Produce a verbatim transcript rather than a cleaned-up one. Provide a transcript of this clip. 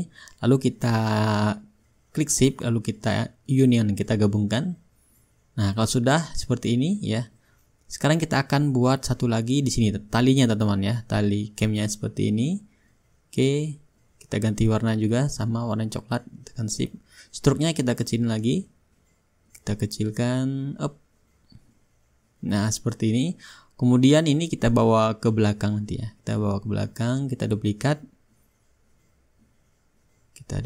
lalu kita klik shift, lalu kita union, kita gabungkan. Nah, kalau sudah seperti ini ya. Sekarang kita akan buat satu lagi di sini talinya teman-teman ya. Tali camnya seperti ini. Oke, kita ganti warna juga sama warna coklat, tekan shift. Struknya kita kecilin lagi. Kita kecilkan up. Nah, seperti ini. Kemudian ini kita bawa ke belakang nanti ya. Kita bawa ke belakang, kita duplikat. Kita